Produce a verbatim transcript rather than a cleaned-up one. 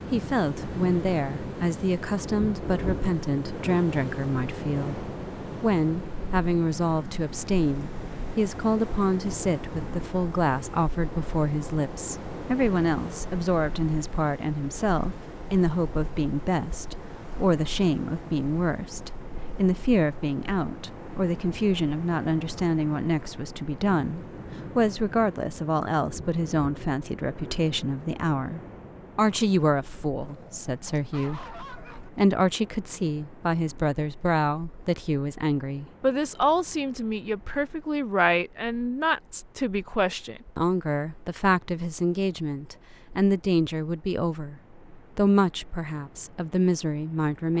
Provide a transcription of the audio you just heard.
He felt, when there, as the accustomed but repentant dram-drinker might feel, when, having resolved to abstain, he is called upon to sit with the full glass offered before his lips. Everyone else, absorbed in his part and himself, in the hope of being best, or the shame of being worst, in the fear of being out, or the confusion of not understanding what next was to be done, was regardless of all else but his own fancied reputation of the hour. "Archie, you are a fool," said Sir Hugh. And Archie could see, by his brother's brow, that Hugh was angry. "But this all seemed to me you're perfectly right, and not to be questioned." Longer, the fact of his engagement, and the danger would be over, though much, perhaps, of the misery might remain.